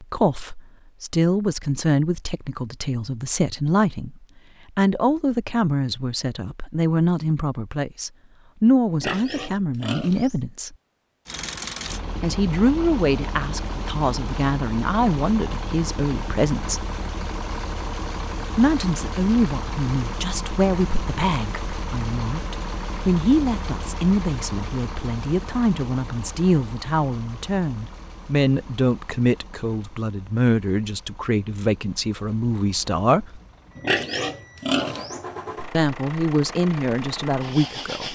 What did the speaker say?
Koff still was concerned with technical details of the set and lighting, and although the cameras were set up, they were not in proper place, nor was either cameraman in evidence. As he drew away to ask the cause of the gathering, I wondered at his early presence. "Imagines the only one who knew just where we put the bag," I remarked. "When he left us in the basement, he had plenty of time to run up and steal the towel and return." "Men don't commit cold-blooded murder just to create a vacancy for a movie star." For example, he was in here just about a week ago.